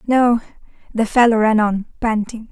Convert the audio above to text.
No, the fellow ran on, panting.